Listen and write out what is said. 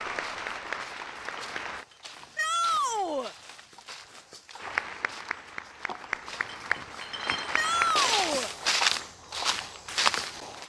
No!